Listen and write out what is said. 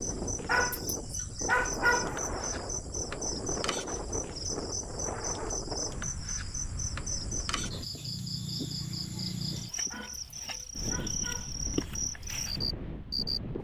(no speech)